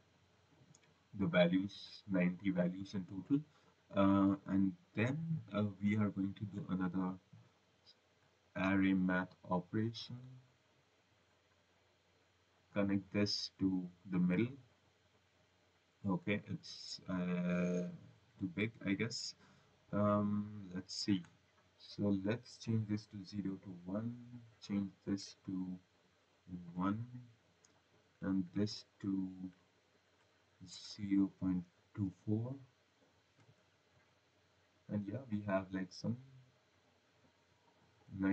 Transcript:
the values, 90 values in total. And then we are going to do another array math operation. Connect this to the middle. Okay, it's too big, I guess. Let's see. So let's change this to 0 to 1, change this to 1, and this to 0.24. And yeah, we have like some